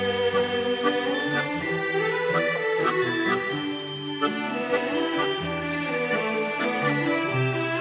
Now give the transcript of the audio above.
(no speech)